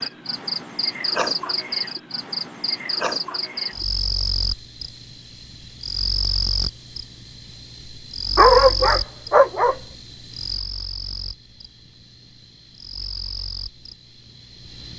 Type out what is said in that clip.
(no speech)